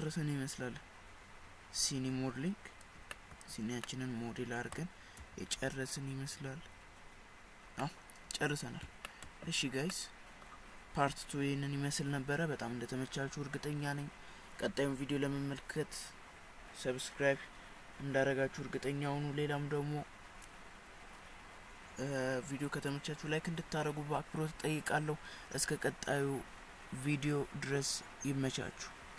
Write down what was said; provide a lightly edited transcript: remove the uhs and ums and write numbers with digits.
ረሰን ይመስላል ሲኒ ሞዴሊንግ ሲኒያችንን ሞዴል አድርገን የጨረስን ይመስላል ጨርሰናል እሺ ጋይስ ፓርት 2 ይሄንን ይመስል ነበር በጣም እንደተመቻችሁ እርግጠኛ ነኝ ቀጣዩን ቪዲዮ ለመመልከት ሰብስክራይብ እንዳረጋችሁ እርግጠኛ ሁኑ ሌላም ደግሞ ቪዲዮ ከተመቻችሁ ላይክ እንድታረጉ በአክብሮት ጠይቃለሁ እስከ ቀጣዩ ቪዲዮ ድረስ ይመቻችሁ